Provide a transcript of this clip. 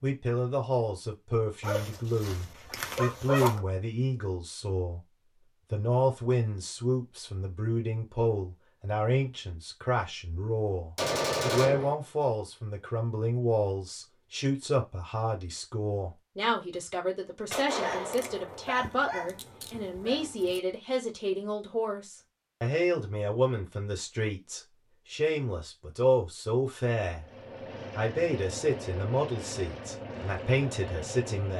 We pillar the halls of perfumed gloom, with bloom where the eagles soar. The north wind swoops from the brooding pole, and our ancients crash and roar. But where one falls from the crumbling walls, shoots up a hardy score. Now he discovered that the procession consisted of Tad Butler and an emaciated, hesitating old horse. I hailed me a woman from the street, shameless but oh so fair. I bade her sit in a model seat, and I painted her sitting there.